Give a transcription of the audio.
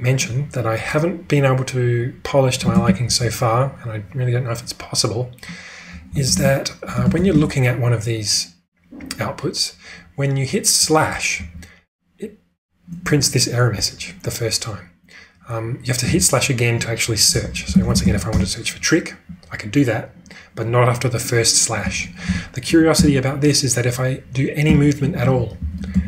mention that I haven't been able to polish to my liking so far, and I really don't know if it's possible, is that when you're looking at one of these outputs, when you hit /, it prints this error message the first time. You have to hit / again to actually search. So once again, if I want to search for trick, I can do that, but not after the first /. The curiosity about this is that if I do any movement at all,